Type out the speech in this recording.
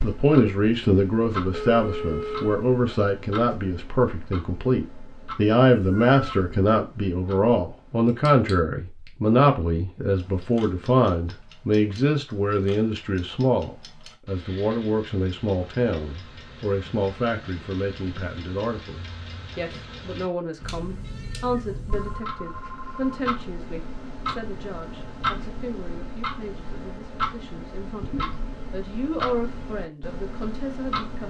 The point is reached in the growth of establishments, where oversight cannot be as perfect and complete. The eye of the master cannot be over all. On the contrary, monopoly, as before defined, may exist where the industry is small, as the waterworks in a small town, or a small factory for making patented articles. Yes, but no one has come, answered the detective, contemptuously, said the judge, after fingering a few pages of the dispositions in front of him, that you are a friend of the Contessa di